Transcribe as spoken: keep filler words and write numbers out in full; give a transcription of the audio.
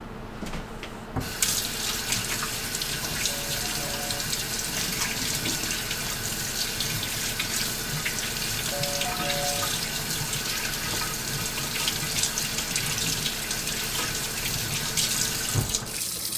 (no speech)